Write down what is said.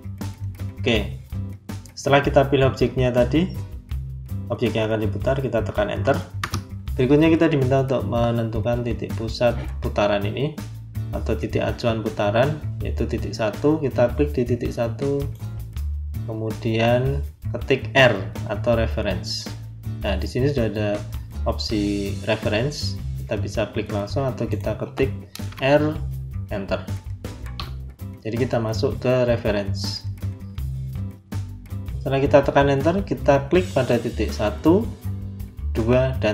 Oke, setelah kita pilih objeknya tadi, objek yang akan diputar, kita tekan enter. Berikutnya kita diminta untuk menentukan titik pusat putaran ini atau titik acuan putaran, yaitu titik 1. Kita klik di titik 1, kemudian ketik R atau reference. Nah, di sini sudah ada opsi reference, kita bisa klik langsung atau kita ketik R, enter. Jadi kita masuk ke reference. Setelah kita tekan enter, kita klik pada titik 1, 2, dan